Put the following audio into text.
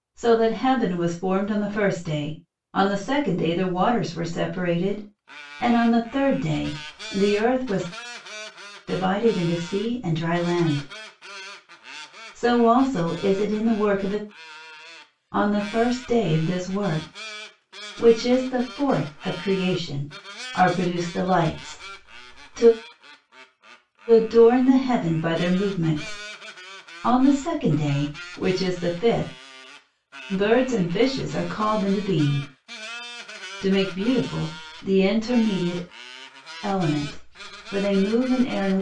So that heaven was formed on the first day. On the second day the waters were separated. And on the third day the earth was divided into sea and dry land. So also is it in the work of it on the first day of this work, which is the fourth of creation, are produced the lights, to adorn the heaven by their movements. On the second day, which is the fifth, birds and fishes are called into being, to make beautiful the intermediate element, for they move in air and